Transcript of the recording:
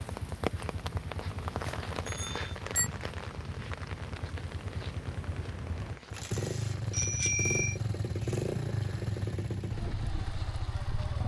(no speech)